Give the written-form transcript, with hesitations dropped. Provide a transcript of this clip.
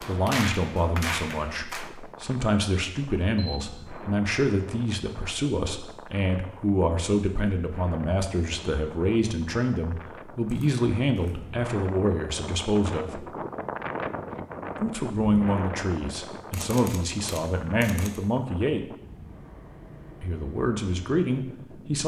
The lions don't bother me so much. Sometimes they're stupid animals, and I'm sure that these that pursue us, and who are so dependent upon the masters that have raised and trained them, will be easily handled after the warriors are disposed of. Fruits were growing among the trees, and some of these he saw that Manu the monkey ate. To hear the words of his greeting, he saw